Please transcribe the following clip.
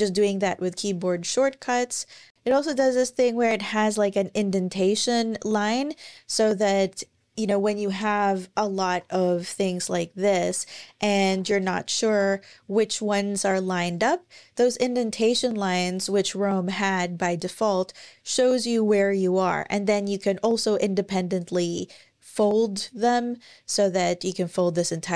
just doing that with keyboard shortcuts. It also does this thing where it has like an indentation line so that, you know, when you have a lot of things like this and you're not sure which ones are lined up, those indentation lines, which Roam had by default, shows you where you are. And then you can also independently fold them so that you can fold this entire